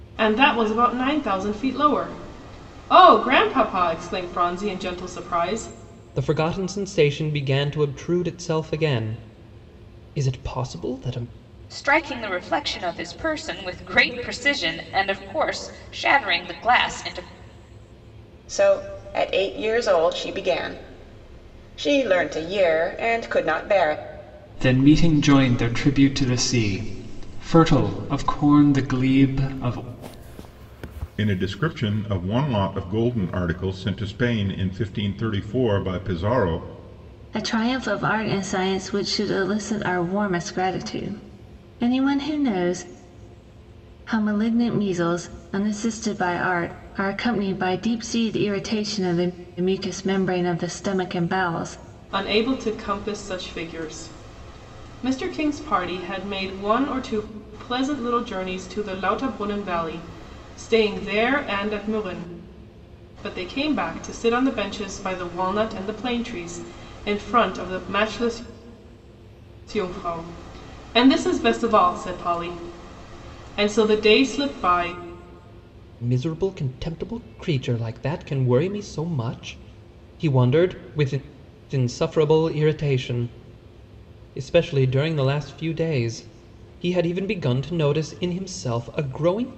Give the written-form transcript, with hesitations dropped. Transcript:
and that was about 9,000 feet lower. "Oh, Grandpapa!" exclaimed Phronsie in gentle surprise. The forgotten sensation began to obtrude itself again. Is it possible that striking the reflection of his person with great precision, and of course shattering the glass into... So, at 8 years old she began. She learnt a year, and could not bear it. Then meeting joined their tribute to the sea, fertile of corn the glebe of... In a description of one lot of golden articles sent to Spain in 1534 by Pizarro, a triumph of art and science which should elicit our warmest gratitude. Anyone who knows how malignant measles, unassisted by art, are accompanied by deep-seated irritation of the mucous membrane of the stomach and bowels, unable to compass such figures. Mr. King's party had made 1 or 2 pleasant little journeys to the Lauterbrunnen valley, staying there and at Mürren, but they came back to sit on the benches by the walnut and the plane trees in front of the matchless Jungfrau. "And this is best of all," said Polly. And so the day slipped by. Miserable, contemptible creature like that can worry me so much, he wondered with insufferable irritation, especially during the last few days. He had even begun to notice in himself a growing